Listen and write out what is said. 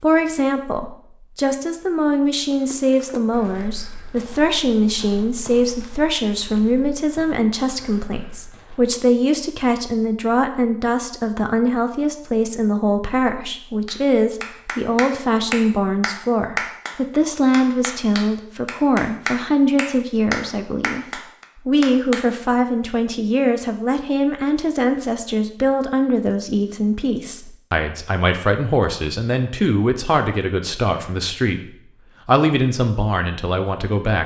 For example, just as the mowing machine saves the mowers, the threshing machine saves the threshers from rheumatism and chest complaints, which they used to catch in the draught and dust of the unhealthiest place in the whole parish, which is the old-fashioned barn's floor. But this land was tilled for corn for hundreds of years, I believe. We who for 25 years have let him and his ancestors build under those eaves in peace. I might frighten horses, and then, too, it's hard to get a good start from the street. I'll leave it in some barn until I want to go back.